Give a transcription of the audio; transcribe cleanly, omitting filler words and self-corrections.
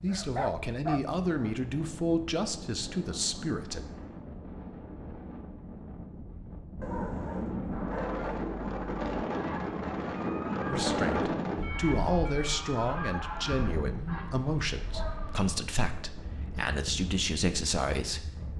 Least of all can any other meter do full justice to the spirit. Restraint to all their strong and genuine emotions. Constant fact, and its judicious exercise.